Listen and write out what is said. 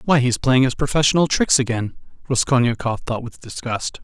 Why, he's playing his professional tricks again, Raskolnikov thought with disgust.